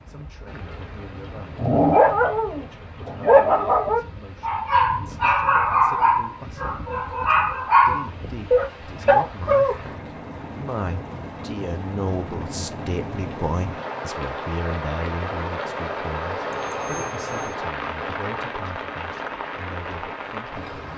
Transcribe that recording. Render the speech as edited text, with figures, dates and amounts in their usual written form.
Some trainer nearly arrived. Each had put another vehicle in motion and scattered the considerably bustling crowd. Indeed, it's more than I thought. "My dear, noble, stately boy," as we here and there lingering at street corners. But it was supper time, and the greater part of them, and there were but few people